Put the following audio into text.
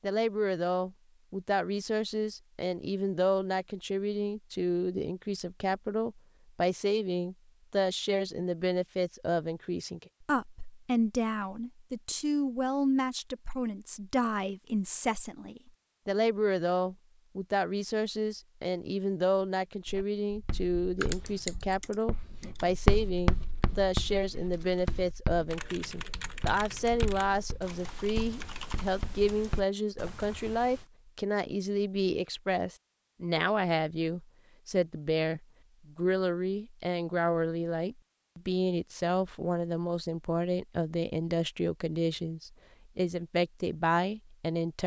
The laborer, though, without resources, and even though not contributing to the increase of capital, by saving, thus shares in the benefits of increasing. Up and down, the two well-matched opponents dive incessantly. The laborer, though, without resources, and even though not contributing to the increase of capital, by saving, thus shares in the benefits of increasing. The offsetting loss of the free, health-giving pleasures of country life cannot easily be expressed. "Now I have you," said the bear, grillery and growlery-like, being itself one of the most important of the industrial conditions, is infected by and in turn